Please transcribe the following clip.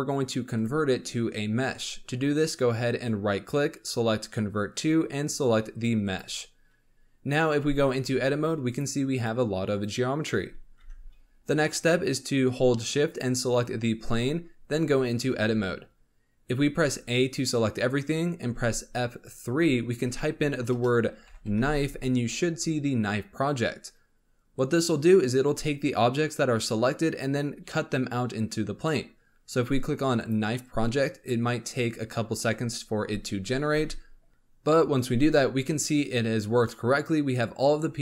we're going to convert it to a mesh. To do this, go ahead and right click, select convert to, and select the mesh. Now if we go into edit mode, we can see we have a lot of geometry. The next step is to hold shift and select the plane, then go into edit mode. If we press A to select everything and press F3, we can type in the word knife and you should see the knife project. What this will do is it'll take the objects that are selected and then cut them out into the plane. So if we click on knife project, it might take a couple seconds for it to generate. But once we do that, we can see it has worked correctly. We have all of the